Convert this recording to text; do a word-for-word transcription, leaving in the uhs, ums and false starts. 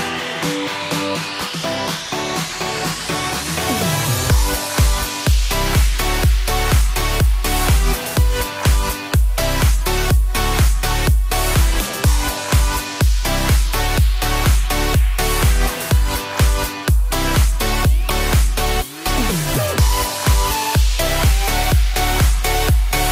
(no speech)